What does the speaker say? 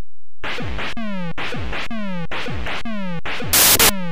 (no speech)